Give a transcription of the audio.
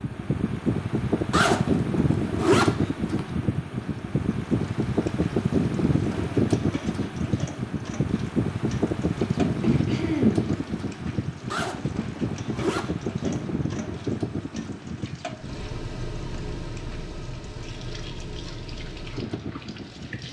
(no speech)